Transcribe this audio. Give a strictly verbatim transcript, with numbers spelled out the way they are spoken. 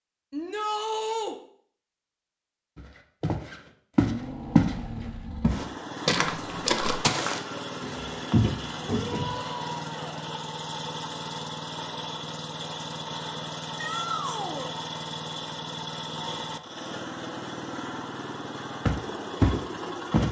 No!